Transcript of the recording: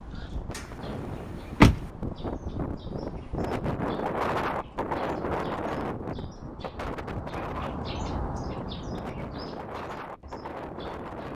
(no speech)